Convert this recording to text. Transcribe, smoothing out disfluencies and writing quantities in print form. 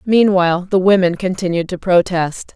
Meanwhile, the women continued to protest.